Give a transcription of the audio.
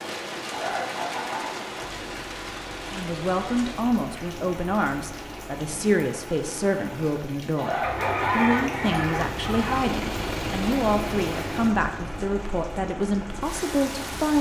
and was welcomed almost with open arms by the serious-faced servant who opened the door, who knew the thing was actually hiding, and knew all three had come back with the report that it was impossible to find